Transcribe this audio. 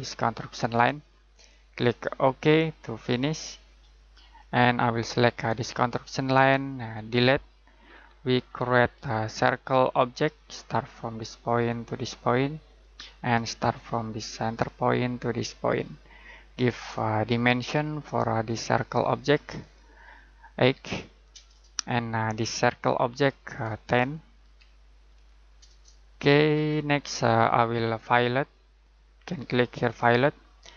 this construction line. Click OK to finish, and I will select this construction line, delete. We create a circle object, start from this point to this point, and start from this center point to this point. Give dimension for this circle object 8, and this circle object 10. Okay, next I will file it. You can click here, file it.